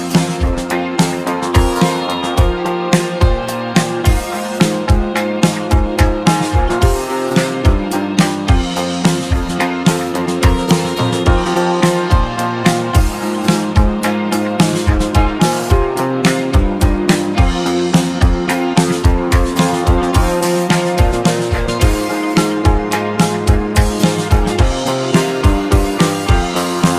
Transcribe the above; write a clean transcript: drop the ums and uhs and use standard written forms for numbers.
(no speech)